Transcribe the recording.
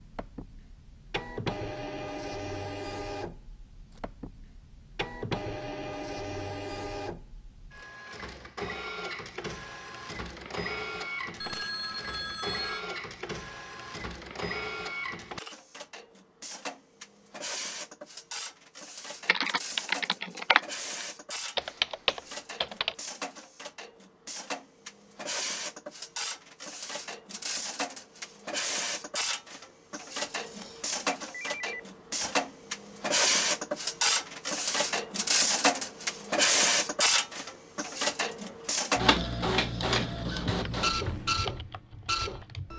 (no speech)